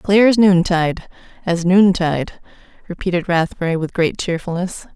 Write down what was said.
"Clear as noontide, repeated Rathbury with great cheerfulness.